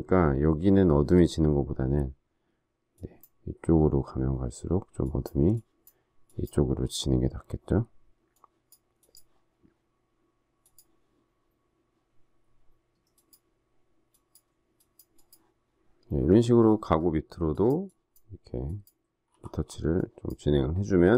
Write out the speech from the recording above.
그러니까 여기는 어둠이 지는 것보다는 이쪽으로 가면 갈수록 좀 어둠이 이쪽으로 지는 게 낫겠죠. 이런 식으로 가구 밑으로도 이렇게 리터치를 좀 진행을 해주면